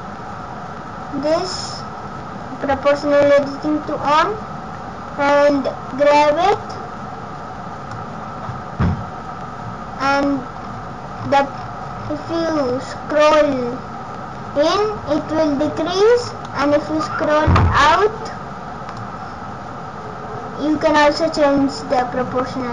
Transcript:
this proportional editing to on and grab it, and that if you scroll in it will decrease, and if you scroll out you can also change the proportional.